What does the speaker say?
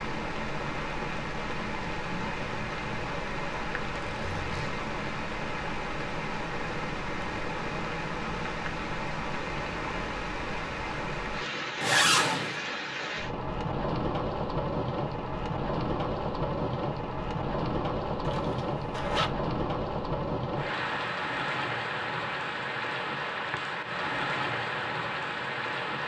(no speech)